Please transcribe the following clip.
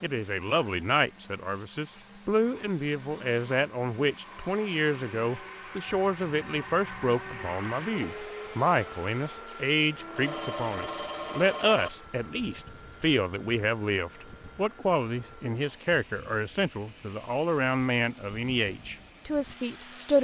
"It is a lovely night," said Arvisus, "blue and beautiful as that on which, 20 years ago, the shores of Italy first broke upon my view. My Calenus, age creeps upon us. Let us, at least, feel that we have lived." What qualities in his character are essential to the all round man of any age? To his feet stood